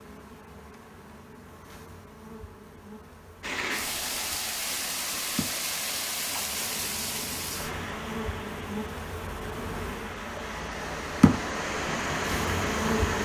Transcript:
(no speech)